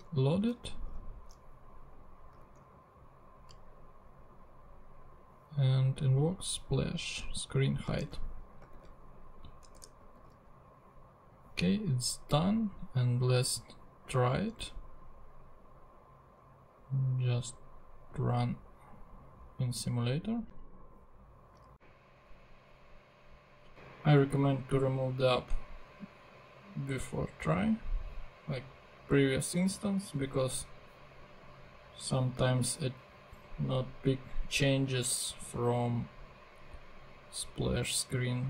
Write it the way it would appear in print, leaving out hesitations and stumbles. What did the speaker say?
loaded. And invoke splash screen height. Okay, it's done, and let's try it. Just run in simulator. I recommend to remove the app before trying, like previous instance, because sometimes it not big changes from splash screen